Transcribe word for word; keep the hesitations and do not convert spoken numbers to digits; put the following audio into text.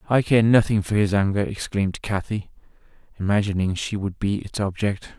"I care nothing for his anger," exclaimed Cathy, imagining she would be its object.